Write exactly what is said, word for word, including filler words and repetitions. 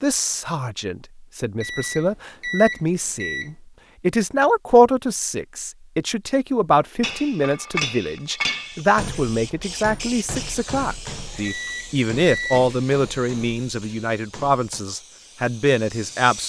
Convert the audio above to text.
"The sergeant," said Miss Priscilla. "Let me see. It is now a quarter to six. It should take you about fifteen minutes to the village. That will make it exactly six o'clock." Even if all the military means of the United Provinces had been at his absolute